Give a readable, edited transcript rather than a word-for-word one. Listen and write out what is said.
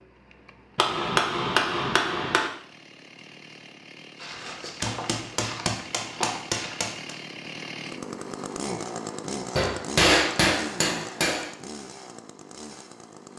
(no speech)